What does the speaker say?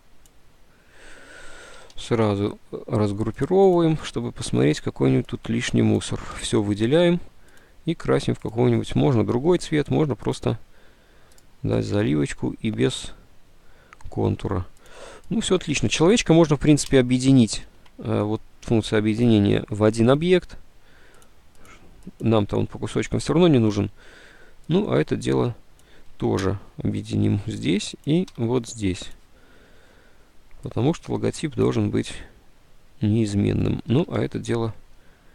Сразу разгруппировываем, чтобы посмотреть какой-нибудь тут лишний мусор. Все выделяем и красим в какой-нибудь, можно другой цвет, можно просто дать заливочку и без контура. Ну, все отлично. Человечка можно, в принципе, объединить. Вот функция объединения в один объект. Нам-то он по кусочкам все равно не нужен. Ну, а это дело тоже объединим здесь и вот здесь. Потому что логотип должен быть неизменным. Ну, а это дело